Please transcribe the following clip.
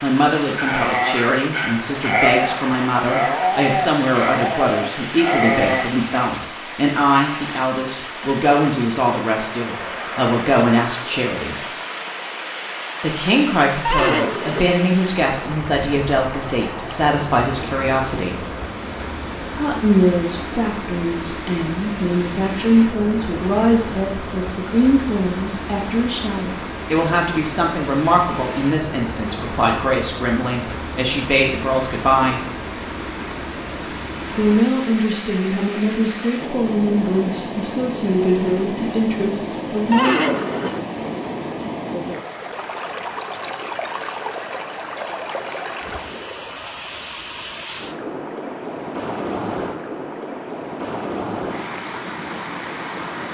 My mother lived in Curricheri, and my sister begged for my mother. I have somewhere other brothers who equally beg for themselves. And I, the eldest, will go and do as all the rest do. I will go and ask charity. The king cried prepared, abandoning his guest and his idea of delicacy to satisfy his curiosity. Cotton mills, factories, and manufacturing plants would rise up as the green corn after a shower. It will have to be something remarkable in this instance, replied Grace grimly, as she bade the girls goodbye. You will now understand how my mother's grateful remembrance associated her with the interests of my life.